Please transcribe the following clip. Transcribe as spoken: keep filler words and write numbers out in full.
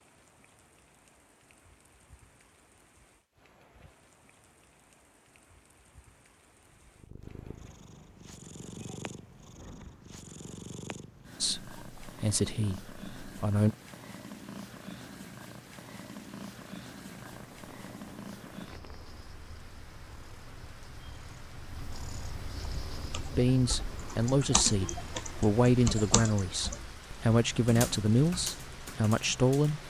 answered he. I don't... Beans and lotus seed were weighed into the granaries. How much given out to the mills? How much stolen?